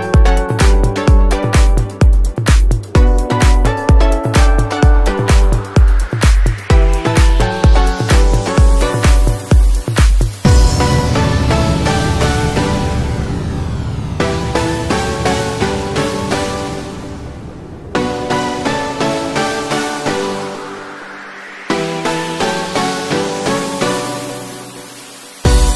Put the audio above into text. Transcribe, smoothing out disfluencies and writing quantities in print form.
(no speech)